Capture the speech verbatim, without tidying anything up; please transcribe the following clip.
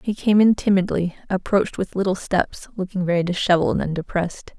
He came in timidly, approached with little steps, looking very disheveled and depressed.